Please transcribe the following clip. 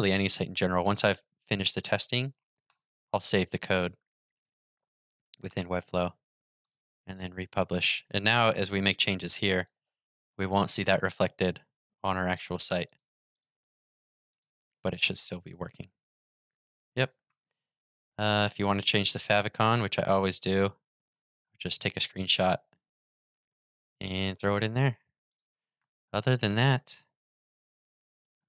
really any site in general. Once I've finished the testing, I'll save the code within Webflow and then republish. And now as we make changes here, we won't see that reflected on our actual site, but it should still be working. Yep. If you want to change the favicon, which I always do, just take a screenshot and throw it in there. Other than that,